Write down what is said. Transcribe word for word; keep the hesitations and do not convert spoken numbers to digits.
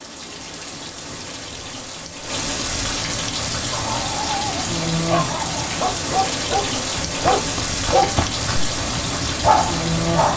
Uh, uh,